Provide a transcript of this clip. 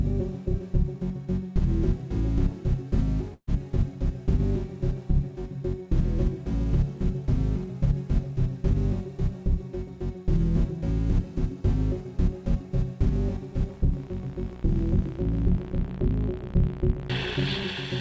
(no speech)